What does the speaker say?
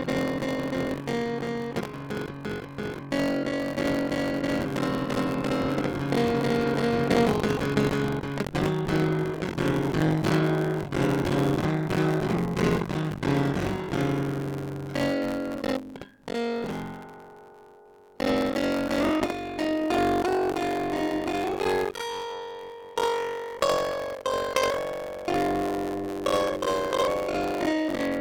(no speech)